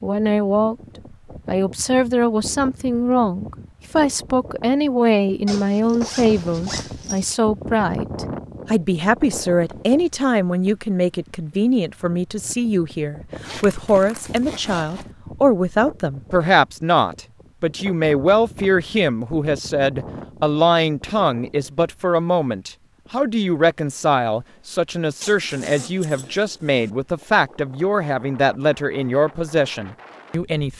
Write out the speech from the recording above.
When I walked, I observed there was something wrong. If I spoke any way in my own favor, I saw pride. I'd be happy, sir, at any time when you can make it convenient for me to see you here, with Horace and the child, or without them. Perhaps not, but you may well fear him who has said, "A lying tongue is but for a moment." How do you reconcile such an assertion as you have just made with the fact of your having that letter in your possession? Do anything